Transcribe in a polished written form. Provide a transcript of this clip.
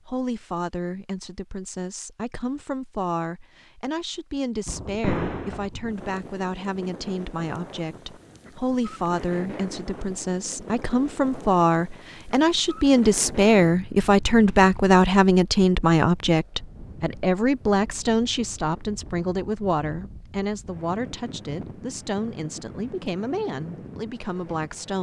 "Holy Father," answered the princess, "I come from far, and I should be in despair if I turned back without having attained my object." "Holy Father," answered the princess, "I come from far, and I should be in despair if I turned back without having attained my object." At every black stone she stopped and sprinkled it with water, and as the water touched it, the stone instantly became a man, become a black stone.